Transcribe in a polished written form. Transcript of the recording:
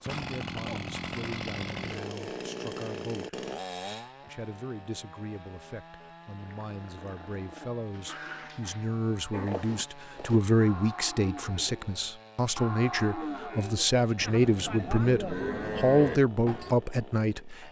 Some dead bodies floating down the canal struck our boat, which had a very disagreeable effect on the minds of our brave fellows, whose nerves were reduced to a very weak state from sickness. The hostile nature of the savage natives would permit hauled their boat up at night